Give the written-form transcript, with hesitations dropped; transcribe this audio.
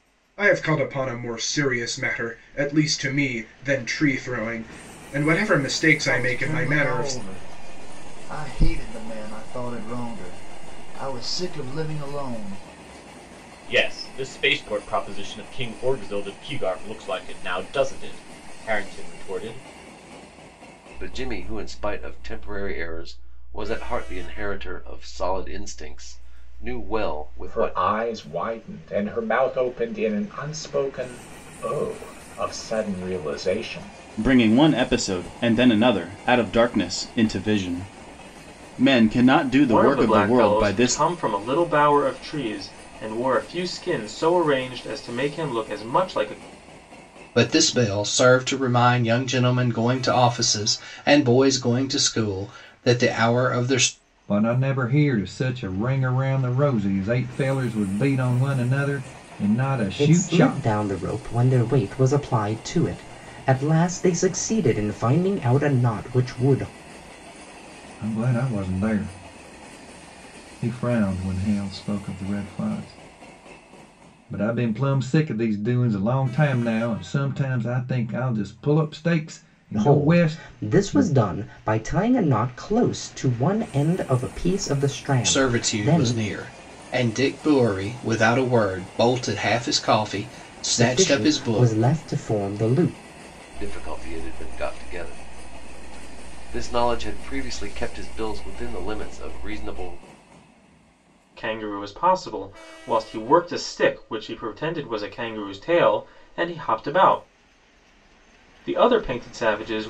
I have called upon a more serious matter, at least to me, than tree-throwing, and whatever mistakes I make in my manner of... I hated the man I thought had wronged her. I was sick of living alone. Yes, this spaceport proposition of King Orgzild of Keegark looks like it now, doesn't it? Harrington retorted. But Jimmy, who in spite of temporary errors was at heart the inheritor of solid instincts, knew well with her eyes widened and her mouth opened in an unspoken "oh" of sudden realization, bringing one episode and then another out of darkness into vision. Men cannot do the work of the world by this. Come from a little bower of trees and wore a few skins so arranged as to make him look as much like a... But this bell served to remind young gentlemen going to offices and boys going to school that the hour of their... But I never heard of such a ring around the rosy as 8 fellers would beat on one another and not a shoot shot. It slid down the rope when their weight was applied to it. At last they succeeded in finding out a knot which would... I'm glad I wasn't there. He frowned when Hale spoke of the red flies. But I've been plumb sick of these doings a long time now, and sometimes I think I'll just pull up stakes and go west. This was done by tying a knot close to one end of a piece of the strand. Servitude was near, and Dick Bury, without a word, bolted half his coffee, snatched up his book, was left to form the loop. Difficulty it had been got together. This knowledge had previously kept his bills within the limits of reasonable... Kangaroo as possible, whilst he worked a stick which he pretended was a kangaroo's tail, and he hopped about. The other painted savages